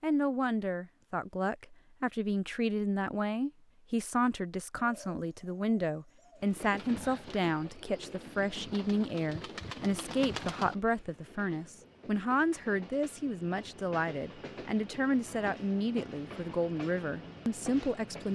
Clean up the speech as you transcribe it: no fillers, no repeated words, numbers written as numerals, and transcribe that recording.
And no wonder, thought Gluck, after being treated in that way. He sauntered disconsolately to the window and sat himself down to catch the fresh evening air and escape the hot breath of the furnace. When Hans heard this, he was much delighted and determined to set out immediately for the Golden River. One simple explanation